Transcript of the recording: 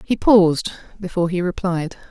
He paused before he replied.